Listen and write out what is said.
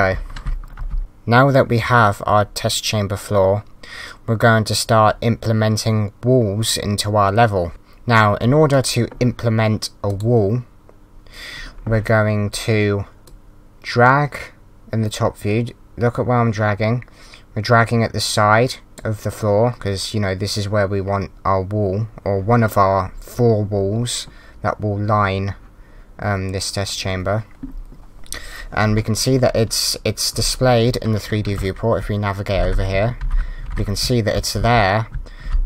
Okay, now that we have our test chamber floor, we're going to start implementing walls into our level. Now, in order to implement a wall, we're going to drag in the top view. Look at where I'm dragging. We're dragging at the side of the floor because, you know, this is where we want our wall, or one of our 4 walls that will line this test chamber. And we can see that it's displayed in the 3D viewport. If we navigate over here, we can see that it's there,